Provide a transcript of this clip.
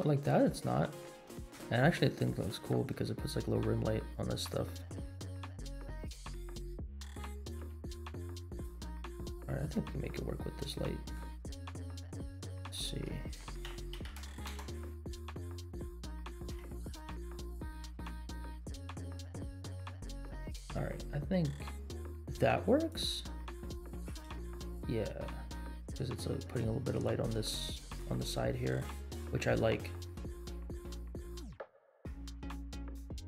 But like that, it's not. And actually, I think it looks cool because it puts like a little rim light on this stuff. Alright, I think we can make it work with this light. Let's see. Alright, I think that works. Yeah, because it's like putting a little bit of light on this, on the side here, which I like.